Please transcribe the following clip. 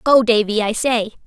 Go, Davy, I say.